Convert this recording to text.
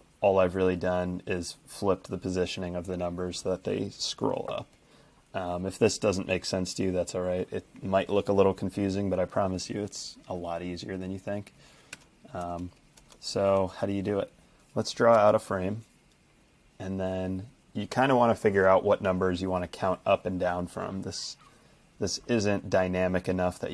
all I've really done is flipped the positioning of the numbers so that they scroll up. If this doesn't make sense to you, that's all right. It might look a little confusing, but I promise you it's a lot easier than you think. So how do you do it? Let's draw out a frame, and then you kind of want to figure out what numbers you want to count up and down from. This isn't dynamic enough that